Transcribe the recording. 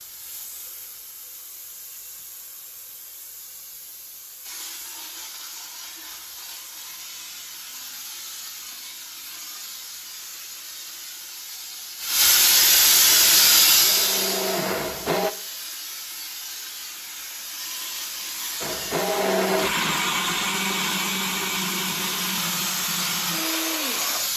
(no speech)